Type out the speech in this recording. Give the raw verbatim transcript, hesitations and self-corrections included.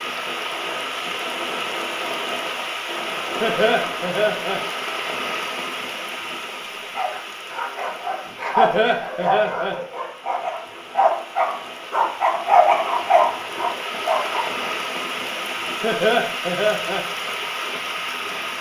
(no speech)